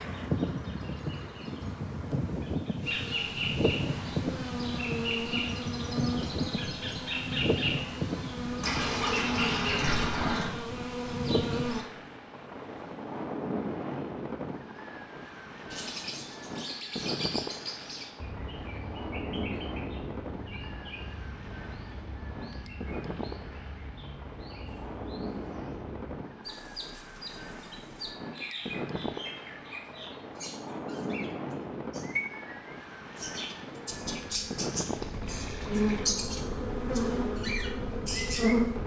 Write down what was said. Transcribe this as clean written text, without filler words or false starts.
(no speech)